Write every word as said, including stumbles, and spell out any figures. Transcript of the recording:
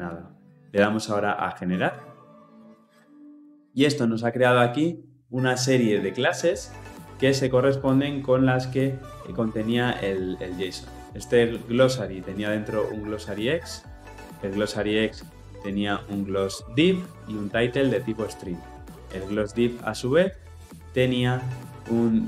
Nada. Le damos ahora a generar. Y esto nos ha creado aquí una serie de clases que se corresponden con las que contenía el, el JSON. Este glossary tenía dentro un glossary X, el glossary X tenía un gloss div y un title de tipo string. El gloss div a su vez tenía un